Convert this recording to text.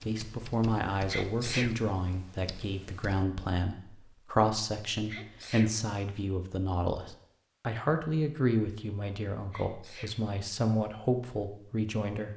placed before my eyes a working drawing that gave the ground plan, cross-section, and side view of the Nautilus. "I hardly agree with you, my dear uncle," was my somewhat hopeful rejoinder.